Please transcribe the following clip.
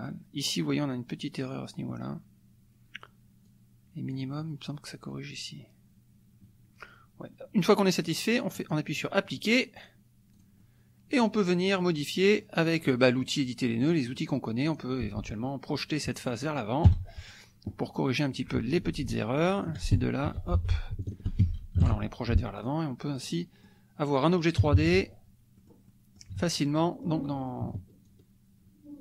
Ici, vous voyez, on a une petite erreur à ce niveau-là. Et minimum, il me semble que ça corrige ici. Ouais. Une fois qu'on est satisfait, on appuie sur appliquer. Et on peut venir modifier avec l'outil éditer les nœuds, les outils qu'on connaît. On peut éventuellement projeter cette face vers l'avant pour corriger un petit peu les petites erreurs. Ces deux-là, hop, voilà, on les projette vers l'avant et on peut ainsi avoir un objet 3D facilement donc dans